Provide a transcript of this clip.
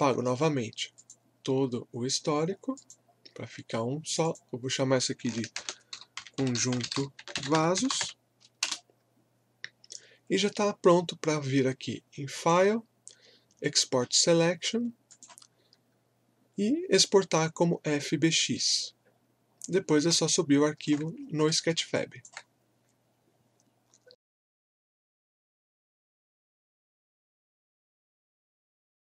apago novamente todo o histórico para ficar um só. Eu vou chamar isso aqui de conjunto vasos. E já está pronto para vir aqui em File, Export Selection e exportar como FBX. Depois é só subir o arquivo no Sketchfab.